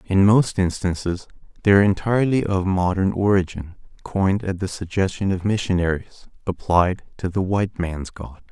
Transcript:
In most instances, they are entirely of modern origin, coined at the suggestion of missionaries, applied to the white man's God.